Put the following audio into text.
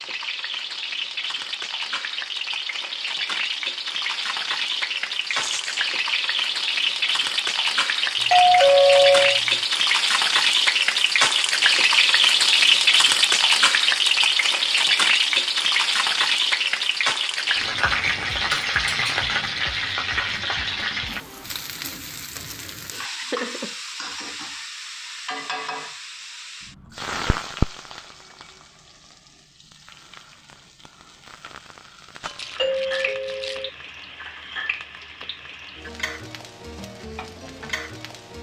(no speech)